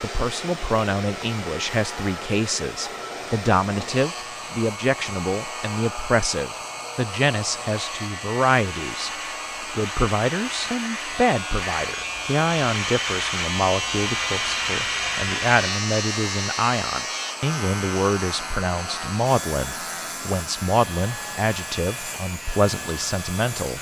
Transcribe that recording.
The personal pronoun in English has three cases: the dominative, the objectionable, and the oppressive. The genus has two varieties: good providers and bad providers. The ion differs from the molecule, the corpuscle, and the atom in that it is an ion. In England, the word is pronounced maudlin, whence maudlin, adjective, unpleasantly sentimental,